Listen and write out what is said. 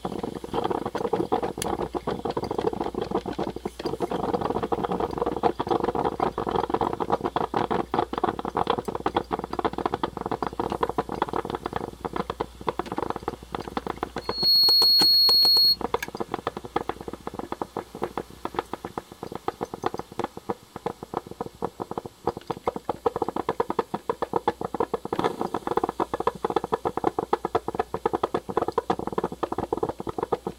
(no speech)